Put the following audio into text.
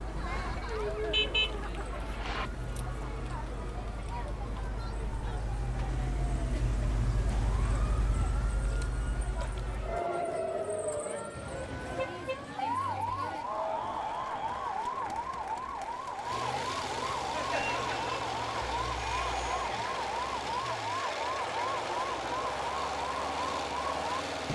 (no speech)